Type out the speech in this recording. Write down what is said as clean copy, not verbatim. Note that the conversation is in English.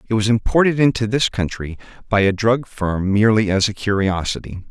It was imported into this country by a drug firm merely as a curiosity.